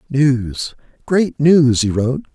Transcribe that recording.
News. Great news, he wrote.